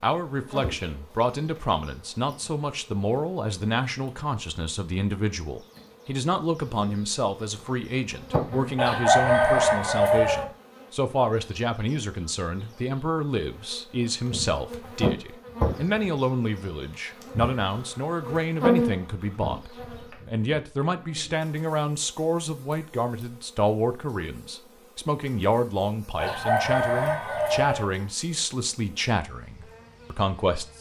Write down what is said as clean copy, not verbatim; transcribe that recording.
Our reflection brought into prominence not so much the moral as the national consciousness of the individual. He does not look upon himself as a free agent, working out his own personal salvation. So far as the Japanese are concerned, the emperor lives, is himself deity. In many a lonely village, not an ounce nor a grain of anything could be bought. And yet there might be standing around scores of white-garmented, stalwart Koreans, smoking yard-long pipes and chattering, ceaselessly chattering. For conquest's